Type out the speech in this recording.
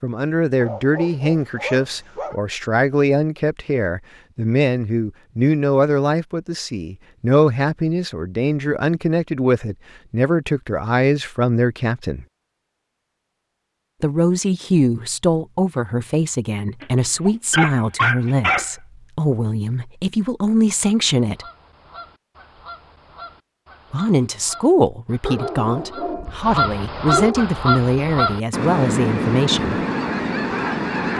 From under their dirty handkerchiefs or straggly unkempt hair, the men who knew no other life but the sea, no happiness or danger unconnected with it, never took their eyes from their captain. The rosy hue stole over her face again, and a sweet smile to her lips. "Oh, William, if you will only sanction it." "Gone into school," repeated Gaunt, haughtily, resenting the familiarity as well as the information.